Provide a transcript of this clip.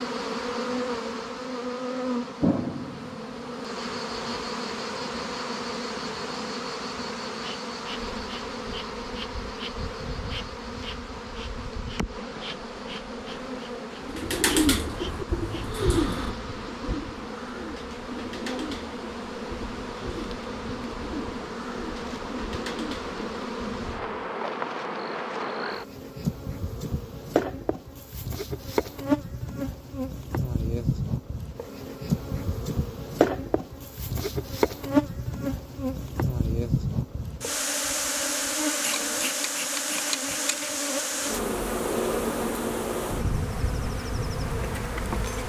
(no speech)